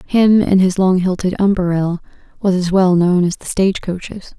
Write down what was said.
Him and his long-hilted umbrella was as well known as the stagecoaches.